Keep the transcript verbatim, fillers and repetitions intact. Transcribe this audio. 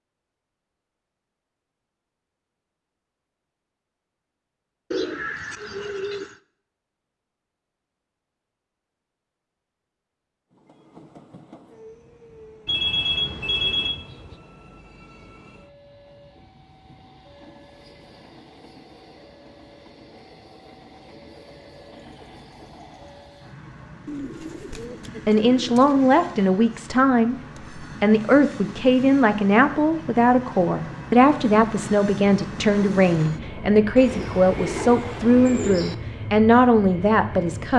An inch long left in a week's time, and the earth would cave in like an apple without a core. But after that the snow began to turn to rain, and the crazy coyote was soaked through and through. And not only that, but his cousin